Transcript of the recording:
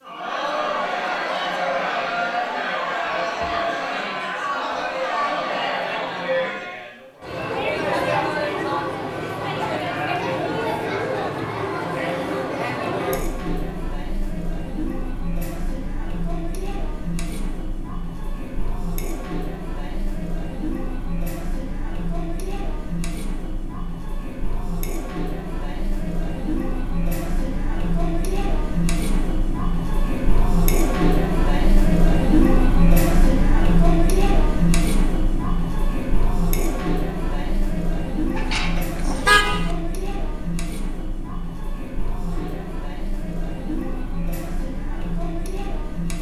(no speech)